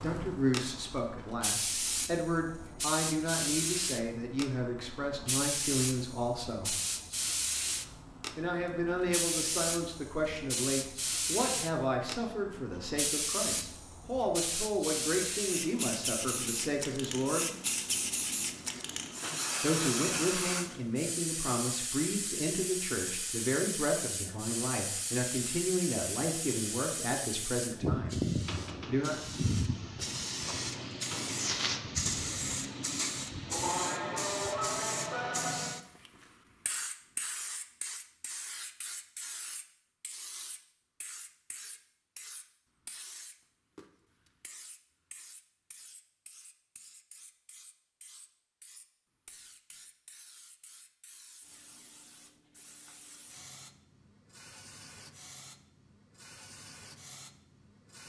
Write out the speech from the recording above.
Dr. Bruce spoke at last. "Edward, I do not need to say that you have expressed my feelings also. And I have been unable to silence the question of late, what have I suffered for the sake of Christ? Paul was told what great things he must suffer for the sake of his Lord. Those who went with him in making the promise breathed into the church the very breath of divine life and are continuing that life-giving work at this present time. Do not...